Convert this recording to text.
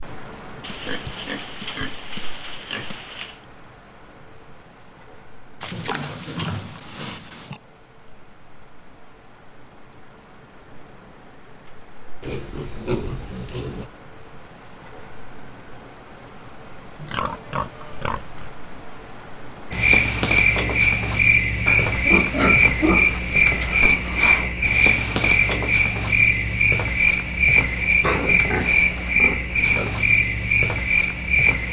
(no speech)